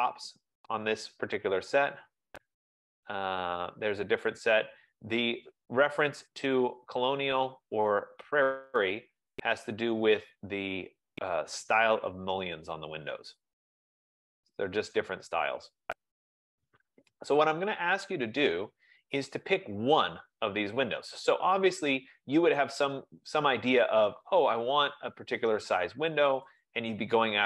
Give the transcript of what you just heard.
tops on this particular set. There's a different set. The reference to colonial or prairie has to do with the style of mullions on the windows. They're just different styles. So what I'm going to ask you to do is to pick one of these windows. So obviously you would have some idea of, oh, I want a particular size window, and you'd be going